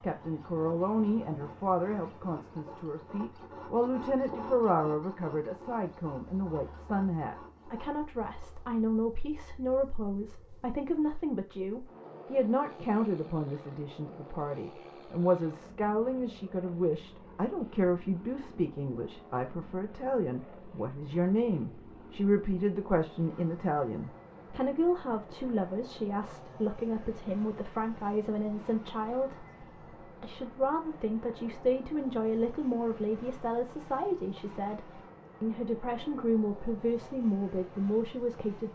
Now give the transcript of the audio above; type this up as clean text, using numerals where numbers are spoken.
Captain Corleone and her father helped Constance to her feet, while Lieutenant di Ferrara recovered a side comb and a white sun hat. "I cannot rest. I know no peace nor repose. I think of nothing but you." He had not counted upon this addition to the party, and was as scowling as she could have wished. "I don't care if you do speak English. I prefer Italian. What is your name?" She repeated the question in Italian. "Can a girl have 2 lovers?" she asked, looking up at him with the frank eyes of an innocent child. "I should rather think that you stayed to enjoy a little more of Lady Estella's society," she said. Her depression grew more perversely morbid the more she was